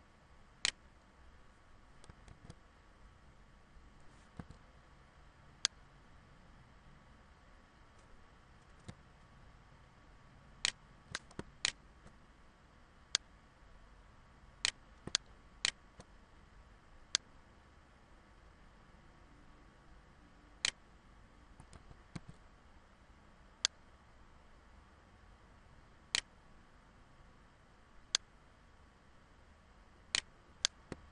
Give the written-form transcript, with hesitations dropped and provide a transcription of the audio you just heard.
(no speech)